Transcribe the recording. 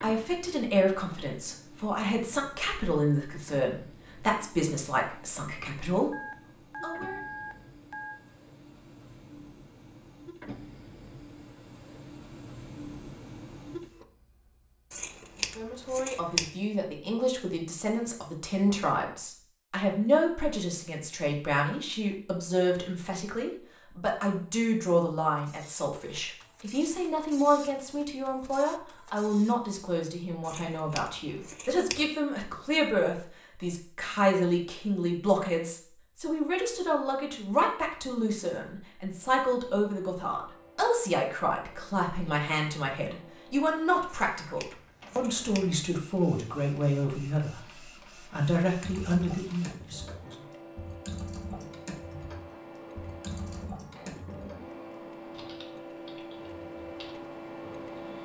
I affected an air of confidence, for I had sunk capital in the concern. That's business-like, sunk capital. Oh, affirmatory of his view that the English were the descendants of the 10 tribes. I have no prejudice against trade brownie, she observed emphatically, but I do draw the line at saltfish. If you say nothing more against me to your employer, I will not disclose to him what I know about you. Let us give them a clear berth, these Kaiserly kingly blockheads. So we registered our luggage right back to Lucerne and cycled over the Gotthard. Elsie, I cried, clapping my hand to my head, you are not practical. One story stood forward a great way over the other, and directly under the eaves.